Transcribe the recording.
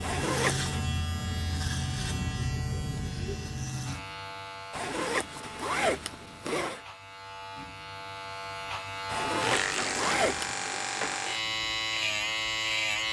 (no speech)